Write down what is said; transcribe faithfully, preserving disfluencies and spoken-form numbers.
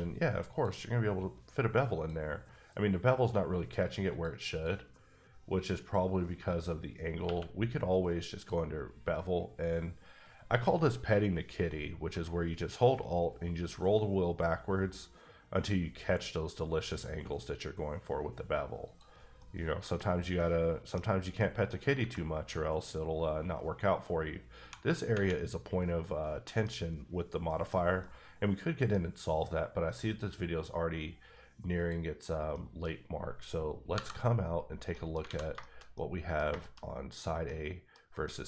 And yeah, of course, you're going to be able to fit a bevel in there. I mean, the bevel's not really catching it where it should, which is probably because of the angle. We could always just go under bevel, and I call this petting the kitty, which is where you just hold Alt and you just roll the wheel backwards until you catch those delicious angles that you're going for with the bevel. You know, sometimes you gotta, sometimes you can't pet the kitty too much or else it'll uh, not work out for you. This area is a point of uh, tension with the modifier, and we could get in and solve that, but I see that this video is already nearing its um, late mark. So let's come out and take a look at what we have on side A versus